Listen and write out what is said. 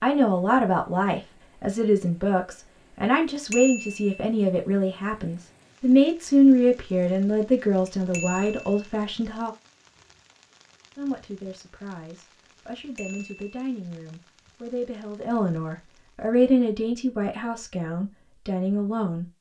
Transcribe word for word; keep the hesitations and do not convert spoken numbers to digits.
I know a lot about life, as it is in books, and I'm just waiting to see if any of it really happens." The maid soon reappeared and led the girls down the wide, old-fashioned hall. Somewhat to their surprise, ushered them into the dining room, where they beheld Eleanor, arrayed in a dainty white house gown, dining alone.